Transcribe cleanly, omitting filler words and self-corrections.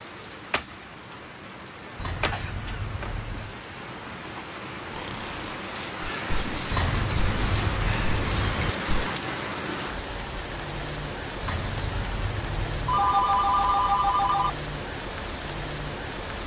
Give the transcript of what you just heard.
(no speech)